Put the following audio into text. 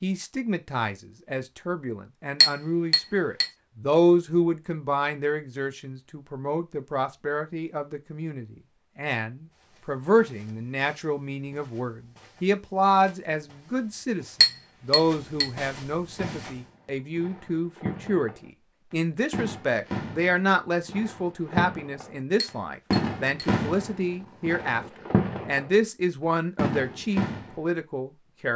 he stigmatizes as turbulent and unruly spirits those who would combine their exertions to promote the prosperity of the community, and, perverting the natural meaning of words, he applauds as good citizens those who have no sympathy, a view to futurity. In this respect they are not less useful to happiness in this life than to felicity hereafter, and this is one of their chief political characteristics.